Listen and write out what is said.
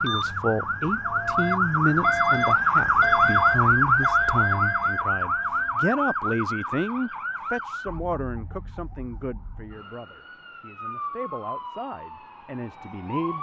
He was full 18 minutes and a half behind his time, and cried, "Get up, lazy thing! Fetch some water and cook something good for your brother. He is in the stable outside, and is to be made